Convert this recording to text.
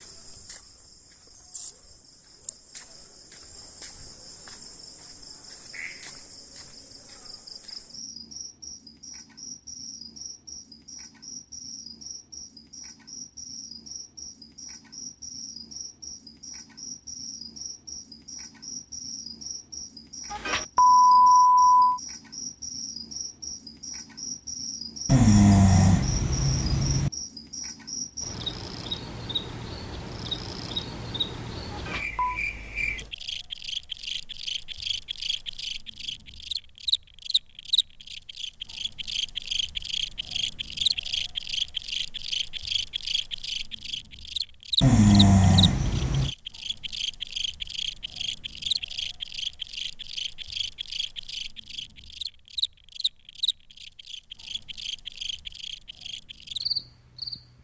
(no speech)